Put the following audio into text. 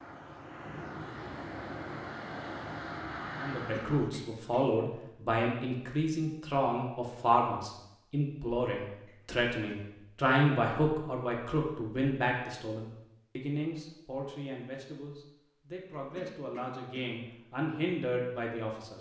And the recruits were followed by an increasing throng of farmers, imploring, threatening, trying by hook or by crook to win back the stolen beginnings, poultry and vegetables. They progressed to a larger game, unhindered by the officers.